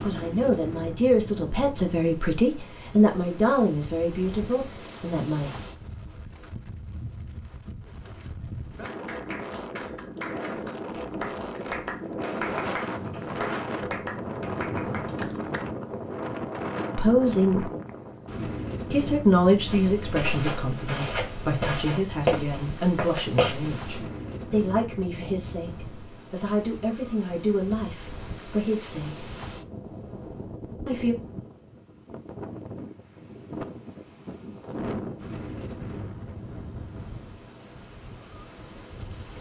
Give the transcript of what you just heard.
But I know that my dearest little pets are very pretty, and that my darling is very beautiful, and that my... posing... Kit acknowledged these expressions of confidence by touching his hat again and blushing very much. They like me for his sake, as I do everything I do in life for his sake. I feel...